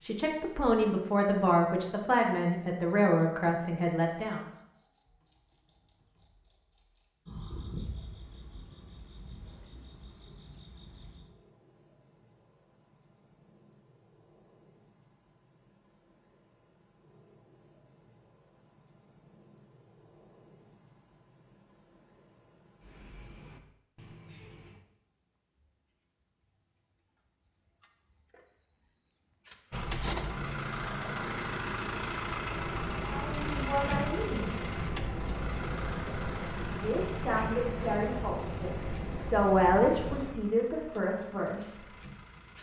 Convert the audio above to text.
She checked the pony before the bar which the flagman at the railroad crossing had let down. What I need. This sounded very hopeful, so Alice repeated the first verse.